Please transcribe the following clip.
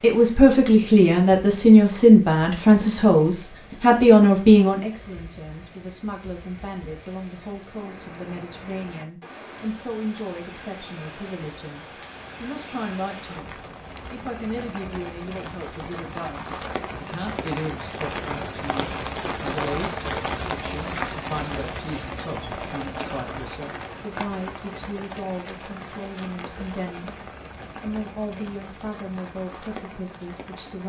It was perfectly clear that the Signor Sinbad, Francis Hose, had the honour of being on excellent terms with the smugglers and bandits along the whole coast of the Mediterranean, and so enjoyed exceptional privileges. You must try and write to him. If I can ever give you any more help or good advice. I can't get ill to talk about it tonight. Although, said she, I find that pleased itself, and it's quite yourself. His life did you resolve upon closing and condemning, and will all be your fathomable precipices which surround